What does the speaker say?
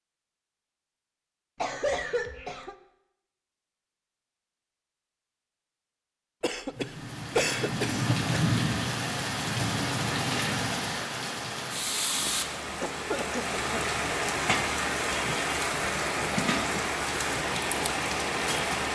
(no speech)